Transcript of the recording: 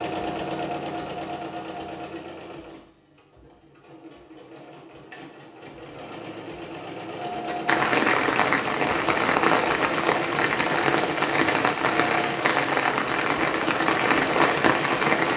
(no speech)